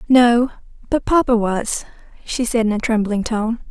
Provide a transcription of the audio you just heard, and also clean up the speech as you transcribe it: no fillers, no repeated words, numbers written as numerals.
"No, but Papa was," she said in a trembling tone.